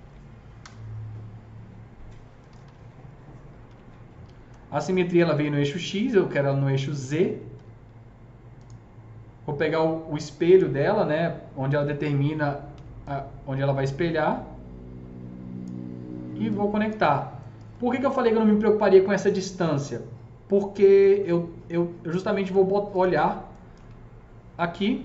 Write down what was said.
A simetria ela veio no eixo X, eu quero ela no eixo Z. Vou pegar o espelho dela, né, onde ela determina onde ela vai espelhar. E vou conectar. Por que eu falei que eu não me preocuparia com essa distância? Porque eu justamente vou olhar aqui